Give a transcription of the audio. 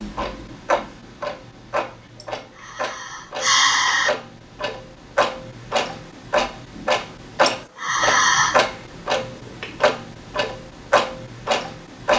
(no speech)